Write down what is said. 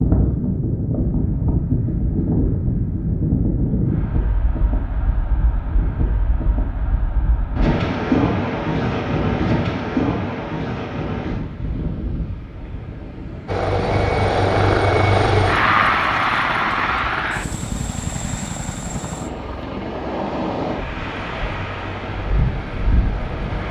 (no speech)